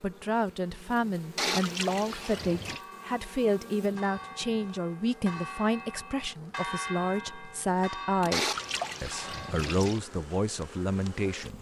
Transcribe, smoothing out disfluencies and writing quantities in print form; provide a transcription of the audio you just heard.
but drought and famine and long fatigue had failed even now to change or weaken the fine expression of his large, sad eyes. Arose the voice of lamentation.